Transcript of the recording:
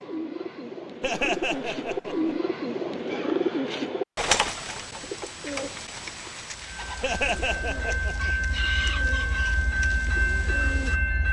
(no speech)